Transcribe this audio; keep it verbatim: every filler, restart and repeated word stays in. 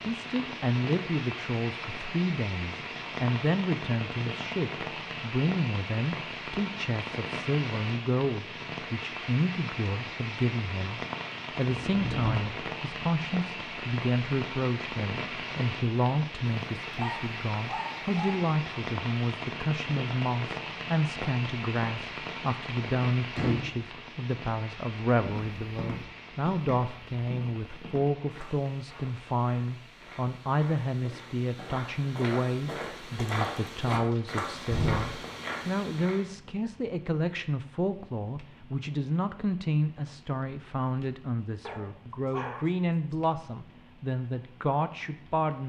feasted and lived with the trolls for three days, and then returned to his ship, bringing with him two chests of silver and gold, which Enkidur had given him. At the same time, his conscience began to reproach him, and he longed to make his peace with God. How delightful to him was the cushion of moss and scanty grass after the downy couches of the palace of revelry below. Now doth came with fork of thorns confined on either hemisphere, touching the way beneath the towers of silver. Now there is scarcely a collection of folklore which does not contain a story founded on this root. Grow green and blossom, then that God should pardon